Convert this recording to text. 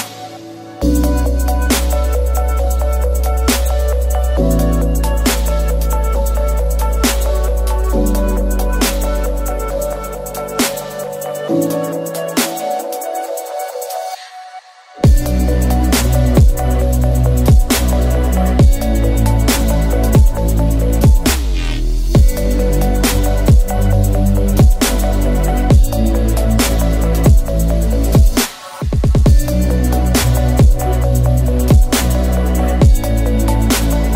(no speech)